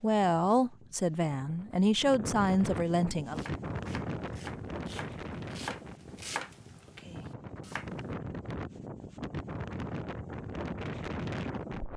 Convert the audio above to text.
"Well," said Van, and he showed signs of relenting a little.